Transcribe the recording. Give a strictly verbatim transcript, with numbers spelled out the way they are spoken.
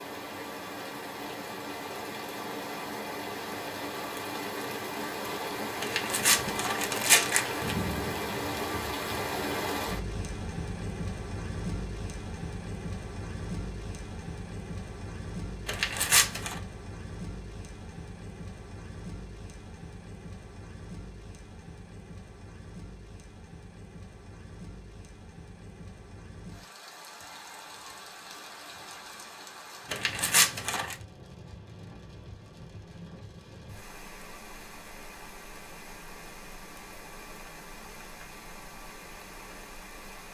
(no speech)